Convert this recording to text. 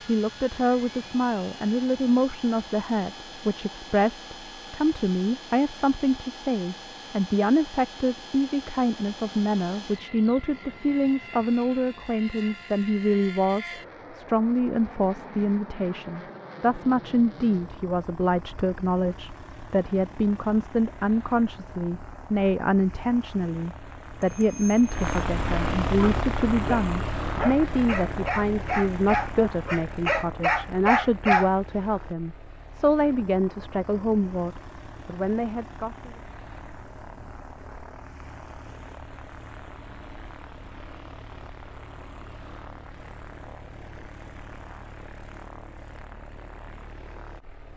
He looked at her with a smile and a little motion of the head which expressed, "Come to me, I have something to say," and the unaffected, easy kindness of manner which denoted the feelings of an older acquaintance than he really was, strongly enforced the invitation. Thus much indeed he was obliged to acknowledge, that he had been constant unconsciously, nay unintentionally; that he had meant to forget her, and believed it to be done. It may be that he finds he is not good at making pottage, and I should do well to help him. So they began to straggle homeward, but when they had got